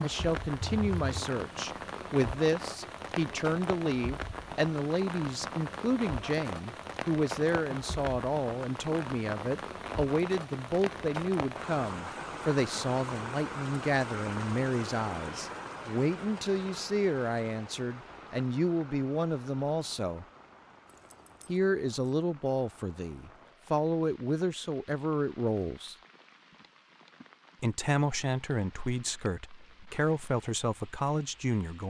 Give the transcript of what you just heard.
I shall continue my search. With this, he turned to leave, and the ladies, including Jane, who was there and saw it all and told me of it, awaited the bolt they knew would come, for they saw the lightning gathering in Mary's eyes. "Wait until you see her," I answered, "and you will be one of them also. Here is a little ball for thee. Follow it whithersoever it rolls." In tam o' shanter and tweed skirt, Carol felt herself a college junior going